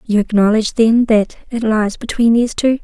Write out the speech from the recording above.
You acknowledge then that it lies between these two?